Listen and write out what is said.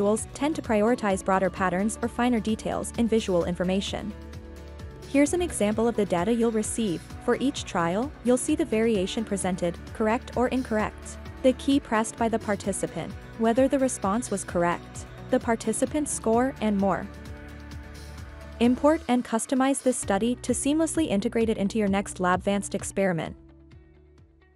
individuals tend to prioritize broader patterns or finer details in visual information. Here's an example of the data you'll receive. For each trial, you'll see the variation presented, correct or incorrect. The key pressed by the participant, whether the response was correct, the participant's score, and more. Import and customize this study to seamlessly integrate it into your next LabVanced experiment.